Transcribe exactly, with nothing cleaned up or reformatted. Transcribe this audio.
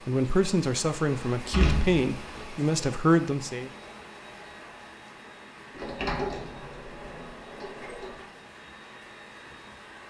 And when persons are suffering from acute pain, you must have heard them say,